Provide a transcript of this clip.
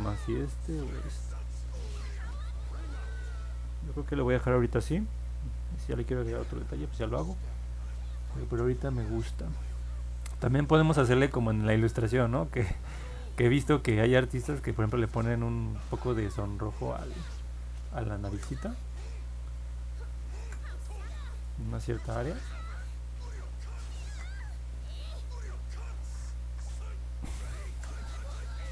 Más y este o este. Yo creo que lo voy a dejar ahorita así. Si ya le quiero agregar otro detalle, pues ya lo hago. Pero ahorita me gusta. También podemos hacerle como en la ilustración, ¿no? Que he visto que hay artistas que por ejemplo le ponen un poco de sonrojo a la naricita, en una cierta área.